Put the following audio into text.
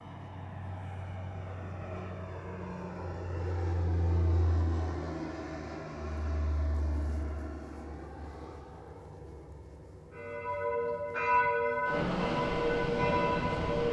(no speech)